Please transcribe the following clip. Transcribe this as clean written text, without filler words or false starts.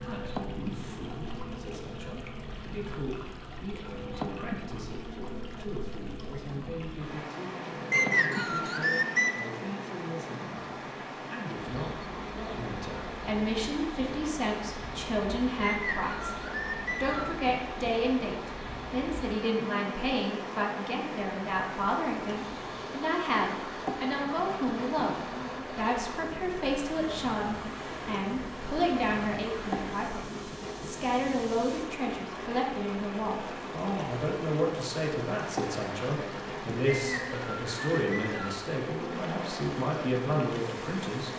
Admission 50 cents, children half price. Don't forget day and date. Ben said he didn't mind paying if I could get there without bothering him, and I have, and I'll go home alone. Dad scrubbed her face till it shone, and, pulling down her apron and carpet, scattered a load of treasures collected in the wall. Oh, I don't know what to say to that, said Sancho. For this, if the historian made a mistake, perhaps it might be a blunder of the printers.